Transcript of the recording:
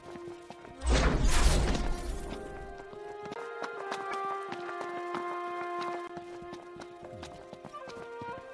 (no speech)